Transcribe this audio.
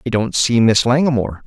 I don't see Miss Langamore.